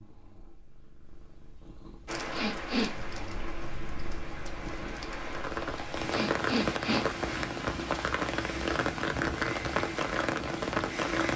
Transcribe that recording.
(no speech)